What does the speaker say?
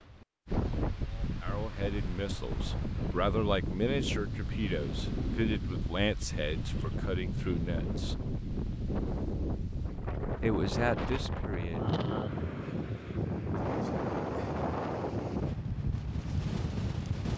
Small arrow-headed missiles, rather like miniature torpedoes, fitted with lance heads for cutting through nets. It was at this period